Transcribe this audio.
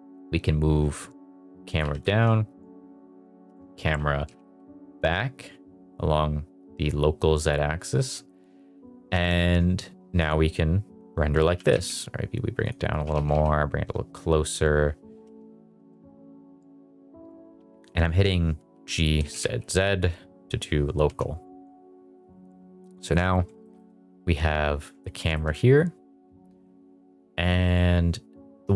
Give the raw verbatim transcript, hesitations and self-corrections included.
we can move camera down, camera back along the local z-axis, and now we can render like this. All right, maybe we bring it down a little more, bring it a little closer, and I'm hitting G Z Z to do local. So now we have the camera here, and